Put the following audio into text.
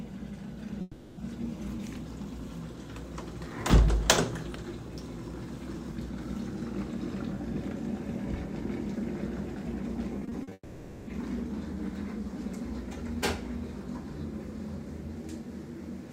(no speech)